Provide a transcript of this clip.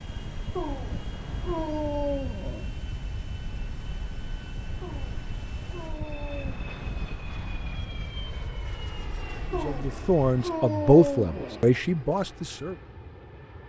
Of the thorns of both levels. She bossed the server.